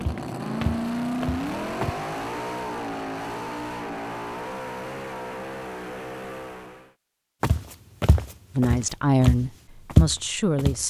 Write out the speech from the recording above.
Galvanized iron must surely